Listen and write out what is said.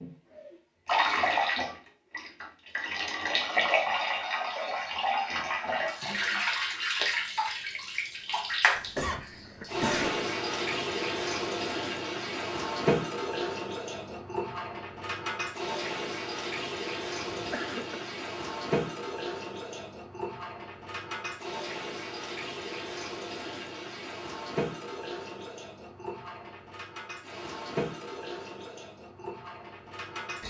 (no speech)